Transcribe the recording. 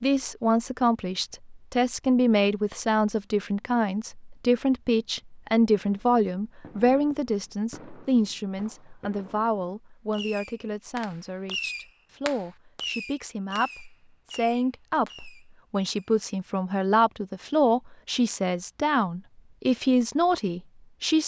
This once accomplished, tests can be made with sounds of different kinds, different pitch, and different volume, varying the distance, the instruments, and the vowel when the articulate sounds are reached. Floor. She picks him up, saying up. When she puts him from her lap to the floor, she says down. If he is naughty, she